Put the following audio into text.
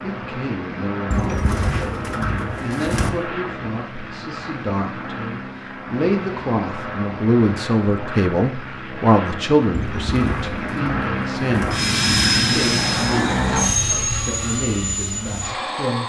Okay, and then what we thought, this is the doctor, laid the cloth on a blue and silver table, while the children proceeded to eat sandwiches that were made in the best.